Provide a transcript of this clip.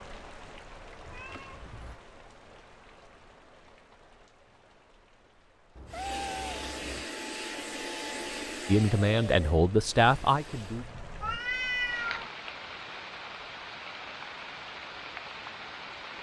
Be in command and hold the staff. I can do.